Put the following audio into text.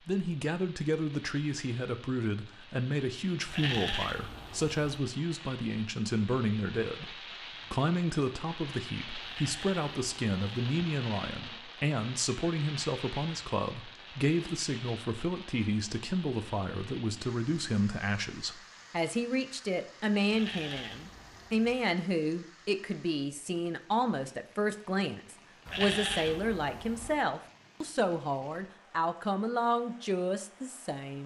Then he gathered together the trees he had uprooted and made a huge funeral pyre, such as was used by the ancients in burning their dead. Climbing to the top of the heap, he spread out the skin of the Nemean lion, and, supporting himself upon his club, gave the signal for Philoctetes to kindle the fire that was to reduce him to ashes. As he reached it, a man came in. A man who, it could be seen almost at first glance, was a sailor like himself. So hard, I'll come along just the same.